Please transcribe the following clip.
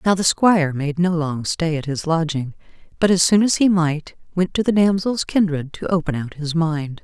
Now the squire made no long stay at his lodging, but as soon as he might, went to the damsel's kindred to open out his mind.